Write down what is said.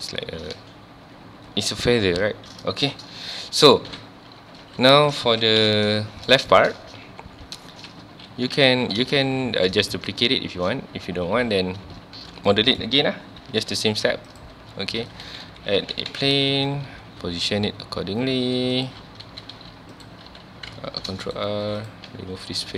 It's like it's a feather, right? Okay, so now for the left part, you can just duplicate it if you want. If you don't want, then model it again, just the same step. Okay, add a plane, position it accordingly, Ctrl R, remove this face.